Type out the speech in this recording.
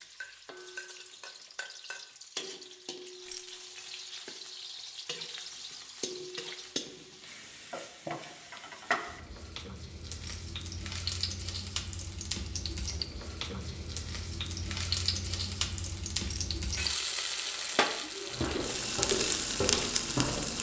(no speech)